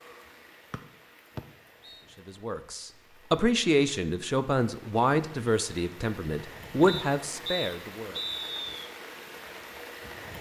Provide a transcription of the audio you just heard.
of his works. Appreciation of Chopin's wide diversity of temperament would have spared the work.